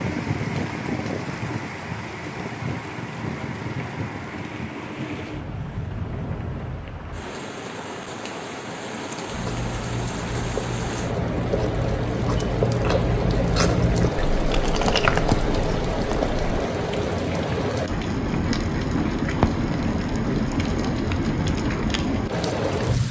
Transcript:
(no speech)